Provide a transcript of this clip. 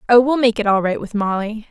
Oh, we'll make it all right with Molly.